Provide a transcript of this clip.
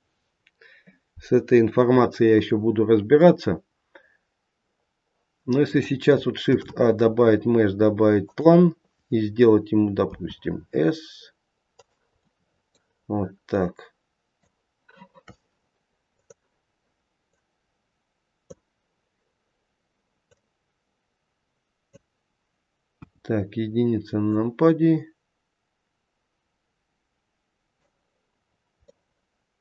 С этой информацией я еще буду разбираться. Но если сейчас вот Shift-A добавить Mesh, добавить план и сделать ему, допустим, S. Вот так. Так, единица на нампаде.